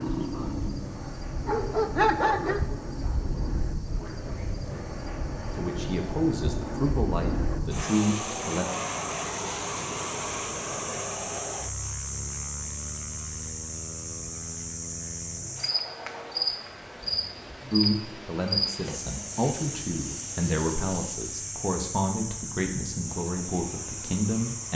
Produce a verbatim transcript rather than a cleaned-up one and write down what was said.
to which he opposes the frugal life of the true alethi. True Hellenic citizen. Altar two, and there were palaces, corresponding to the greatness and glory both of the kingdom